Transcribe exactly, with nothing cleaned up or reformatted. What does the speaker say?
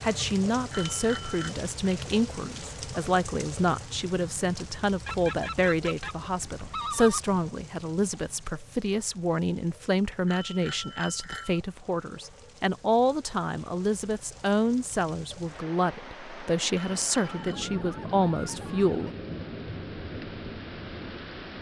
Had she not been so prudent as to make inquiries, as likely as not she would have sent a ton of coal that very day to the hospital. So strongly had Elizabeth's perfidious warning inflamed her imagination as to the fate of hoarders, and all the time Elizabeth's own cellars were glutted, though she had asserted that she was almost full.